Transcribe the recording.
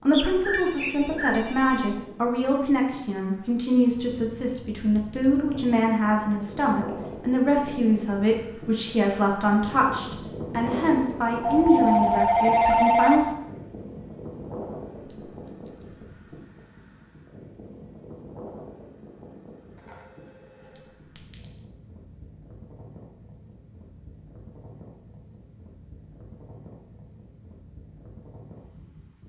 On the principles of sympathetic magic, a real connexion continues to subsist between the food which a man has in his stomach and the refuse of it which he has left untouched, and hence by injuring the refuse he can finally